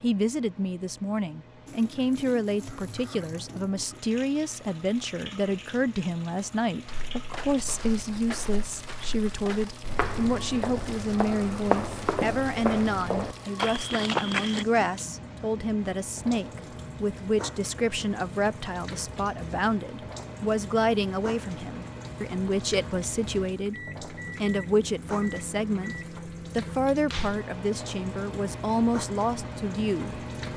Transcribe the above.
He visited me this morning and came to relate the particulars of a mysterious adventure that occurred to him last night. Of course it was useless, she retorted, in what she hoped was a merry voice. Ever and anon, a rustling among the grass told him that a snake, with which description of reptile the spot abounded, was gliding away from him, in which it was situated, and of which it formed a segment. The farther part of this chamber was almost lost to view,